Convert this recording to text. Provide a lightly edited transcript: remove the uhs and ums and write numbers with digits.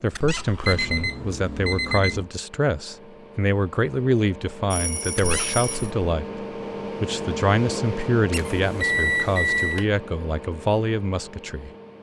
Their first impression was that they were cries of distress, and they were greatly relieved to find that there were shouts of delight, which the dryness and purity of the atmosphere caused to re-echo like a volley of musketry.